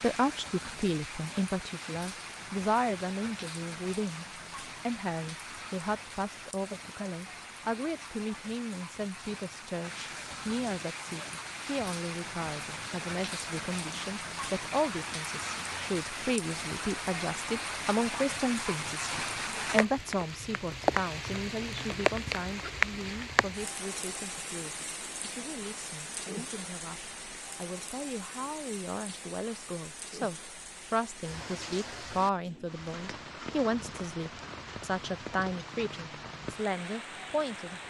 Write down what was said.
The Archduke Philip, in particular, desired an interview with him, and Harry, who had passed over to Calais, agreed to meet him in St. Peter's Church, near that city. He only required, as a necessary condition, that all differences should previously be adjusted among Christian princes, and that some seaport towns in Italy should be consigned to him for his retreat and security. If you will listen, and not interrupt, I will tell you how the orange dwellers grow. So, thrusting his beak far into the bone, he went to sleep. Such a tiny creature, slender, pointed,